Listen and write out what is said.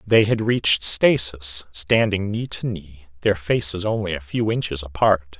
They had reached stasis, standing knee to knee, their faces only a few inches apart.